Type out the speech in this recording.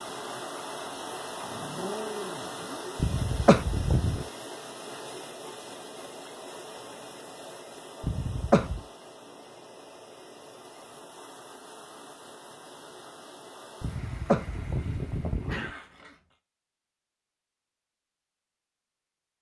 (no speech)